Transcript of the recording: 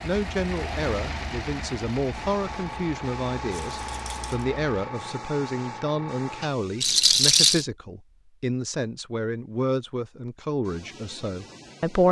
No general error evinces a more thorough confusion of ideas than the error of supposing Donne and Cowley metaphysical in the sense wherein Wordsworth and Coleridge are so.